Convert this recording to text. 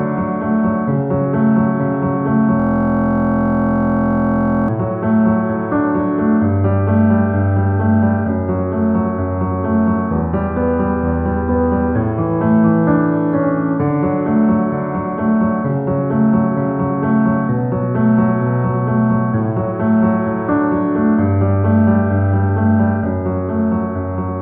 (no speech)